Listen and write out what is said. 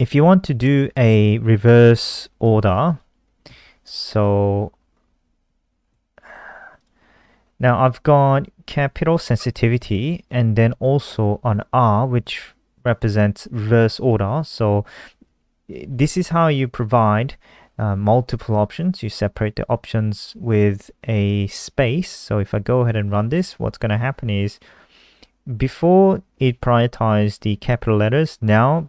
if you want to do a reverse order, so now I've got capital sensitivity and then also an R which represents reverse order. So this is how you provide multiple options. You separate the options with a space. So if I go ahead and run this, what's going to happen is before it prioritized the capital letters, now